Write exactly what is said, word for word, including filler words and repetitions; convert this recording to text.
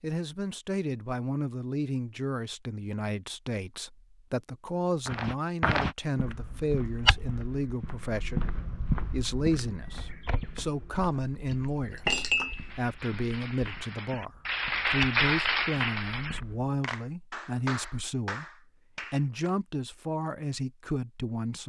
It has been stated by one of the leading jurists in the United States that the cause of nine out of ten of the failures in the legal profession is laziness, so common in lawyers after being admitted to the bar. He both Flanagan's wildly at his pursuer and jumped as far as he could to one side.